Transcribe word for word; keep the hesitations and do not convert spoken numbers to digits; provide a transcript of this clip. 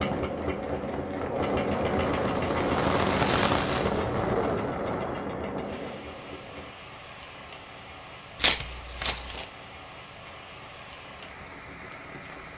(no speech)